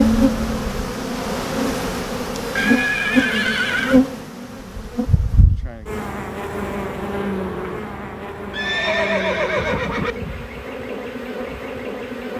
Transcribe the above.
(no speech)